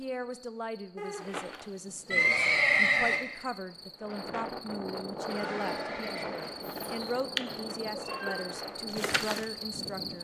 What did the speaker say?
Pierre was delighted with his visit to his estates, and quite recovered the philanthropic mood in which he had left Petersburg, and wrote enthusiastic letters to his brother instructor